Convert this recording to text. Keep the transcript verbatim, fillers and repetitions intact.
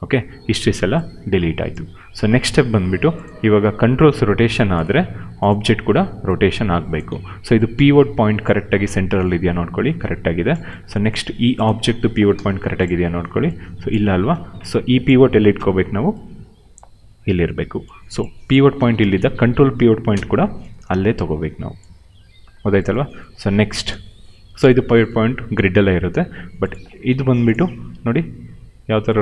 Okay, histories ಎಲ್ಲ delete ಆಯಿತು. So next step ಬಂದುಬಿಟ್ಟು ಇವಾಗ ಕಂಟ್ರೋಲ್ಸ್ ರೊಟೇಷನ್ ಆದರೆ ಆಬ್ಜೆಕ್ಟ್ ಕೂಡ ರೊಟೇಷನ್ ಆಗಬೇಕು. ಸೊ ಇದು ಪಿವೋಟ್ ಪಾಯಿಂಟ್ ಕರೆಕ್ಟಾಗಿ ಸೆಂಟ್ರಲ್ಲಿ ಇದೆಯಾ ನೋಡ್ಕೊಳ್ಳಿ, ಕರೆಕ್ಟಾಗಿದೆ. ಸೊ ನೆಕ್ಸ್ಟ್ ಈ ಆಬ್ಜೆಕ್ಟ್ ಪಿವೋಟ್ ಪಾಯಿಂಟ್ ಕರೆಕ್ಟಾಗಿದೆಯಾ ನೋಡ್ಕೊಳ್ಳಿ. ಸೊ ಇಲ್ಲ ಅಲ್ವಾ. ಸೊ ಈ ಪಿವೋಟ್ ಎಲ್ಲಿ ಇಟ್ಕೋಬೇಕು ನಾವು, ಇಲ್ಲಿರಬೇಕು. So pivot point ಇಲ್ಲಿದ್ದ control pivot point ಕೂಡ ಅಲ್ಲೇ ತೊಗೋಬೇಕು ನಾವು, ಗೊತ್ತಾಯ್ತಲ್ವ. ಸೊ ನೆಕ್ಸ್ಟ್ ಸೊ ಇದು ಪಿವೋಟ್ ಪಾಯಿಂಟ್ ಗ್ರಿಡ್ಡಲ್ಲೇ ಇರುತ್ತೆ. ಬಟ್ ಇದು ಬಂದುಬಿಟ್ಟು ನೋಡಿ ಯಾವ ಥರ